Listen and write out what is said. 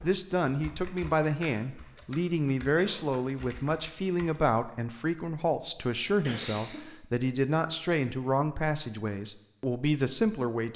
This done, he took me by the hand, leading me very slowly, with much feeling about and frequent halts to assure himself that he did not stray into wrong passageways. Will be the simpler way